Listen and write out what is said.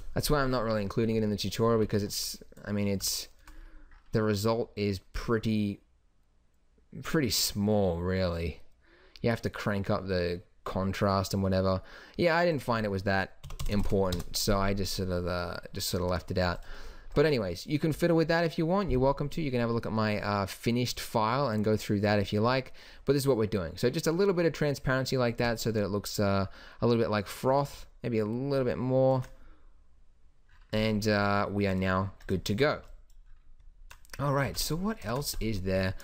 That's why I'm not really including it in the tutorial, because the result is pretty small, really. You have to crank up the contrast and whatever. Yeah, I didn't find it was that important, so I just sort of left it out. But anyways, you can fiddle with that if you want. You're welcome to. You can have a look at my finished file and go through that if you like. But this is what we're doing. So just a little bit of transparency like that, so that it looks a little bit like froth, maybe a little bit more. And we are now good to go. All right, so what else is there